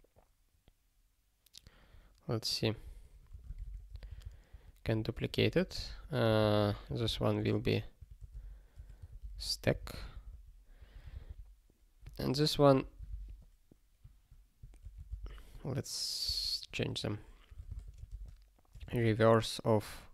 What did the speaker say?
Let's see. Can duplicate it. This one will be stack. And this one, let's change them. Reverse of